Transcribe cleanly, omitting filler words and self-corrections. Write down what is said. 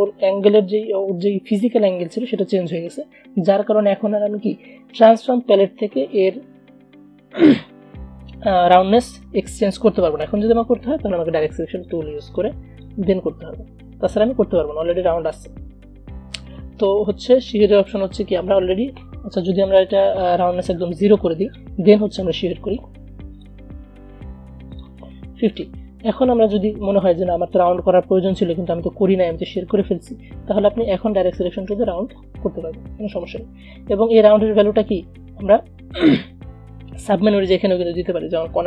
ওর অ্যাঙ্গেলের যেই physical angle ছিল সেটা চেঞ্জ হয়ে গেছে, যার কারণে এখন আর আমি কি ট্রান্সফর্ম প্যালেট থেকে এর রাউন্ডনেস এক্সচেঞ্জ করতে পারবো না। এখন যদি আমার করতে হয় তাহলে আমাকে ডাইরেক্ট সিলেকশন টুল ইউজ করে দেন করতে হবে, তাছাড়া আমি করতে পারবো না, অলরেডি রাউন্ড আসছে। তো হচ্ছে শিওরের অপশন হচ্ছে কি আমরা অলরেডি, আচ্ছা যদি আমরা এটা রাউন্ডনেস একদম 0 করে দিই দেন হচ্ছে আমরা শিওর করি 50। এখন আমরা যদি মনে হয় যে না আমার তো রাউন্ড করার প্রয়োজন ছিল কিন্তু আমি তো করি নাই, আমি তো শেয়ার করে ফেলছি, তাহলে আপনি এখন ডাইরেক্ট সিলেকশন টুলে রাউন্ড করতে পারবেন, কোনো সমস্যা নেই। এবং এই রাউন্ডের ভ্যালুটা কি আমরা সাবমেনুরে যেখানে দিতে পারি, যেমন